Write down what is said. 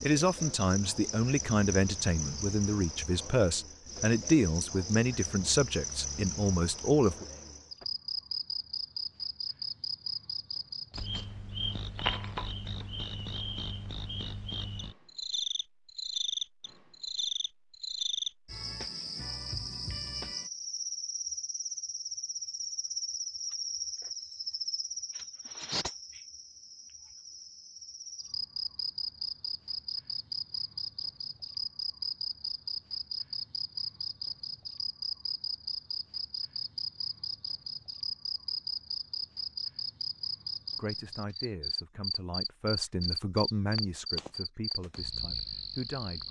It is oftentimes the only kind of entertainment within the reach of his purse, and it deals with many different subjects, in almost all of which greatest ideas have come to light first in the forgotten manuscripts of people of this type who died